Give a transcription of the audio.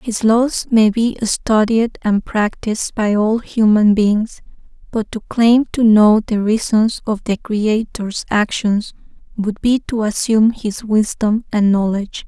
His laws may be studied and practiced by all human beings, but to claim to know the reasons of the Creator's actions would be to assume His wisdom and knowledge.